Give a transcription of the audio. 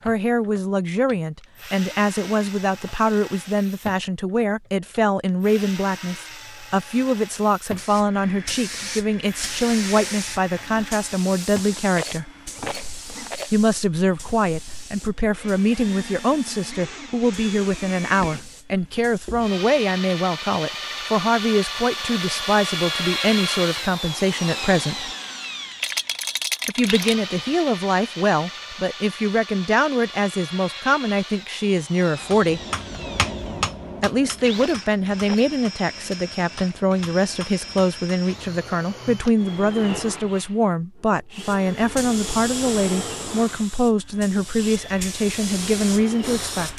Her hair was luxuriant, and as it was without the powder it was then the fashion to wear, it fell in raven blackness. A few of its locks had fallen on her cheek, giving its chilling whiteness by the contrast a more deadly character. You must observe quiet, and prepare for a meeting with your own sister, who will be here within an hour. And care thrown away, I may well call it, for Harvey is quite too despisable to be any sort of compensation at present. If you begin at the heel of life, well, but if you reckon downward, as is most common, I think she is nearer 40. At least they would have been had they made an attack, said the captain, throwing the rest of his clothes within reach of the colonel. Between the brother and sister was warm, but, by an effort on the part of the lady, more composed than her previous agitation had given reason to expect.